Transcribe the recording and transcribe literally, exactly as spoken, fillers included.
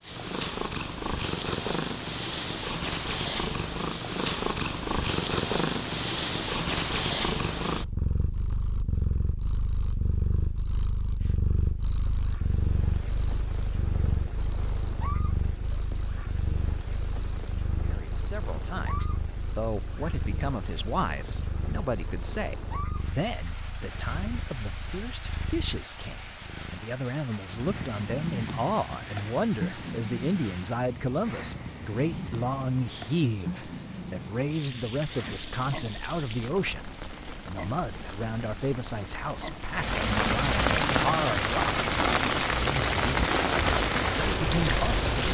Several times, though what had become of his wives, nobody could say. Then the time of the first fishes came, and the other animals looked on them in awe and wonder as the Indians eyed Columbus' great long heave that raised the rest of Wisconsin out of the ocean, and the mud around our Favosite's house packed on the ground as hard rock. It became possible